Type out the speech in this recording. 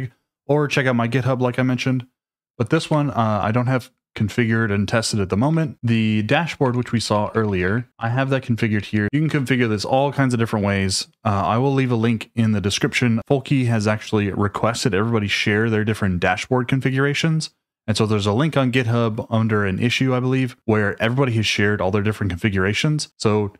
or check out my GitHub like I mentioned. But this one I don't have configured and tested at the moment. The dashboard, which we saw earlier, I have that configured here. You can configure this all kinds of different ways. I will leave a link in the description. Folky has actually requested everybody share their different dashboard configurations. And so there's a link on GitHub under an issue, I believe, where everybody has shared all their different configurations. So